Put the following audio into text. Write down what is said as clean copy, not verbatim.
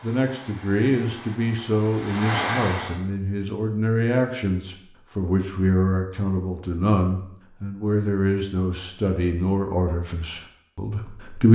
The next degree is to be so in his house and in his ordinary actions, for which we are accountable to none, and where there is no study nor artifice.